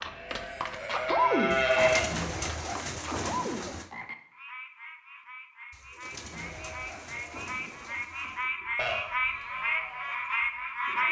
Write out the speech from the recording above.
(no speech)